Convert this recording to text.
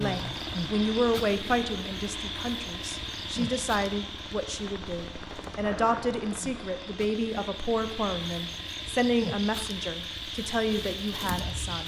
land. When you were away fighting in distant countries, she decided what she would do and adopted in secret the baby of a poor quarryman, sending a messenger to tell you that you had a son.